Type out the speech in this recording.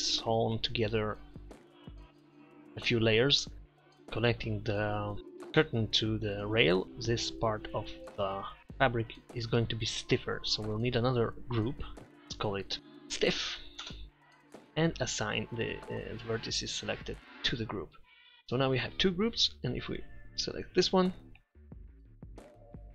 sewn together a few layers connecting the curtain to the rail. This part of the fabric is going to be stiffer, so we'll need another group. Let's call it stiff, and assign the vertices selected to the group. So now we have two groups, and if we select this one,